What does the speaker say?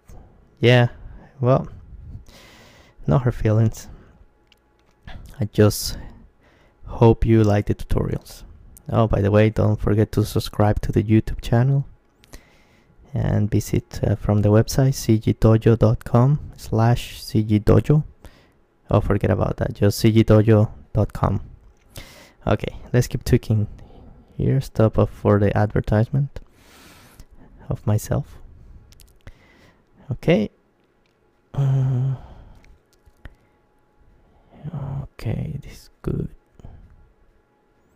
Yeah, well, not her feelings. I just hope you like the tutorials. Oh, by the way, don't forget to subscribe to the YouTube channel and visit from the website cgdojo.com/cgdojo. Oh, forget about that, just cgdojo.com. Okay, let's keep tweaking here. Stop off for the advertisement of myself. Okay. Okay, this is good.